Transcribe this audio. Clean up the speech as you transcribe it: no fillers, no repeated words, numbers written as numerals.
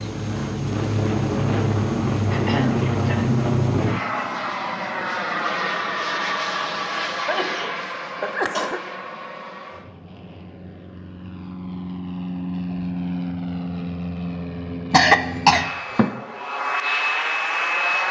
(no speech)